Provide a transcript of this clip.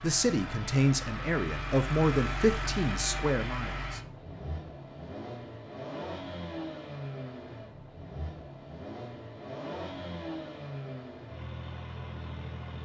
The city contains an area of more than 15 square miles.